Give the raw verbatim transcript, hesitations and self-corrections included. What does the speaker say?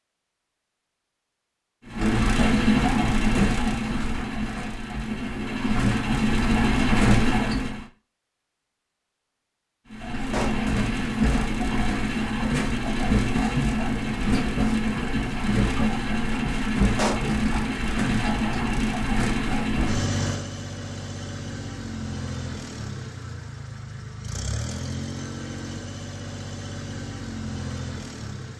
(no speech)